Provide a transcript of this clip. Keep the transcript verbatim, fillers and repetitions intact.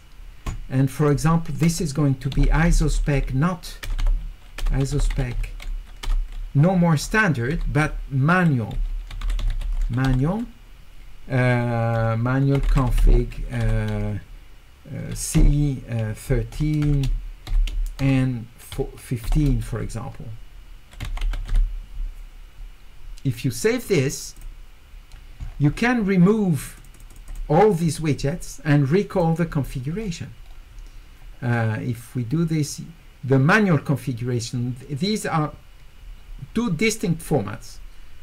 And for example, this is going to be isospec, not isospec, no more standard, but manual. Manual, uh, manual config uh, uh, C uh, thirteen and fifteen, for example. If you save this, you can remove all these widgets and recall the configuration. Uh, if we do this, the manual configuration, these are two distinct formats.